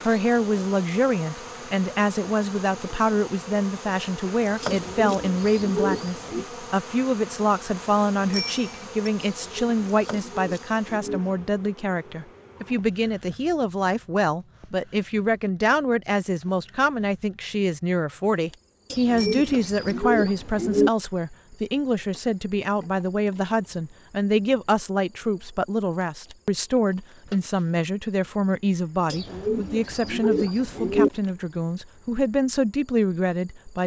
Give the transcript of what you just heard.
Her hair was luxuriant, and as it was without the powder it was then the fashion to wear, it fell in raven blackness. A few of its locks had fallen on her cheek, giving its chilling whiteness by the contrast a more deadly character. If you begin at the heel of life, well, but if you reckon downward, as is most common, I think she is nearer 40. He has duties that require his presence elsewhere. The English are said to be out by the way of the Hudson, and they give us light troops but little rest. Restored, in some measure, to their former ease of body, with the exception of the youthful captain of dragoons, who had been so deeply regretted by